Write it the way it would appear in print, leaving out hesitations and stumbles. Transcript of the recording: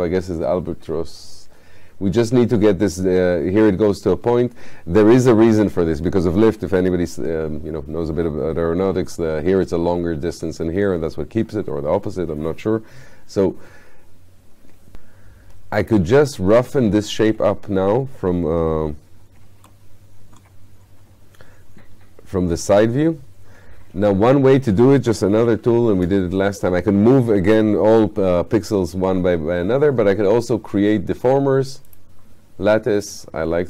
I guess it's albatross. We just need to get this, here it goes to a point. There is a reason for this, because of lift, if anybody knows a bit about aeronautics, here it's a longer distance than here, and that's what keeps it, or the opposite, I'm not sure. So I could just roughen this shape up now from the side view. Now one way to do it, just another tool, and we did it last time, I can move again all pixels one by another, but I could also create deformers. Lattice, I like